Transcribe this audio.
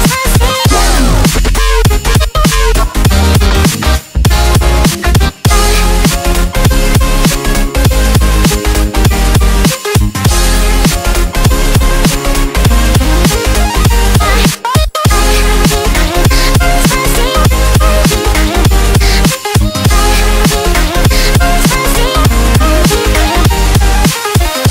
(no speech)